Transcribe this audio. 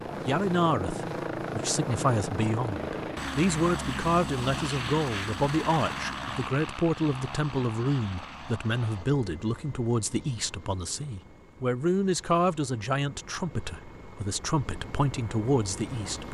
Yarinareth, which signifieth beyond. These words be carved in letters of gold upon the arch of the great portal of the Temple of Rune that men have builded looking towards the east upon the sea, where Rune is carved as a giant trumpeter, with his trumpet pointing towards the east.